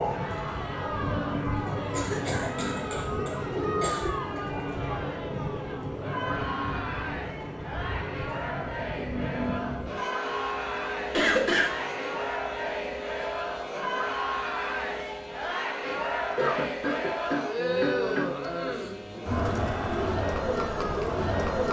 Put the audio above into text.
(no speech)